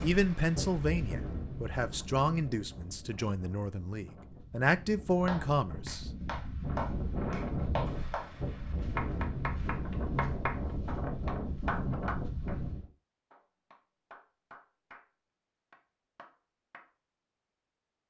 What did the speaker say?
Even Pennsylvania would have strong inducements to join the Northern League. An active foreign commerce